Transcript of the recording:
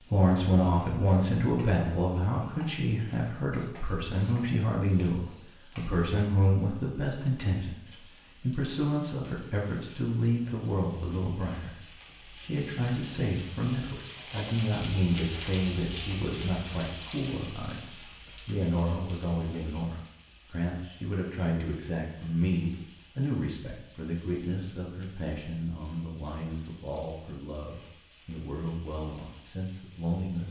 Florence went off at once into a babble of how could she have hurt a person whom she hardly knew, a person whom, with the best intentions, in pursuance of her efforts to leave the world a little brighter, she had tried to save from Nicholas. I do not mean to say that she was not quite cool about it. Leonora was always Leonora. Perhaps she would have tried to exact from me a new respect for the greatness of her passion on the lines of all her love in the world well known. A sense of loneliness